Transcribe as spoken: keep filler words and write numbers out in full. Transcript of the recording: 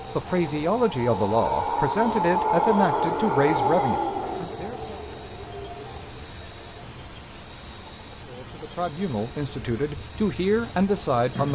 The phraseology of the law presented it as enacted to raise revenue, and therefore to the tribunal instituted to hear and decide on